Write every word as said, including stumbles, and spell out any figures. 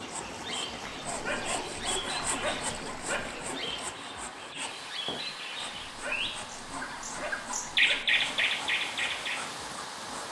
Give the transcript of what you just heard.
(no speech)